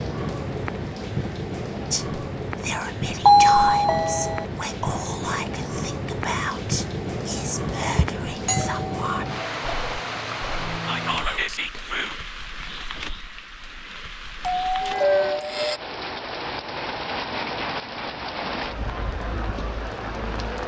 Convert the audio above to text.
There are many times when all I can think about is murdering someone. I got hissing food.